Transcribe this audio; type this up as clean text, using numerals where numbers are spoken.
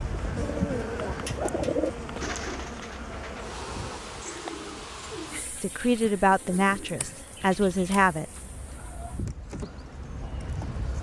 Secreted about the mattress, as was his habit.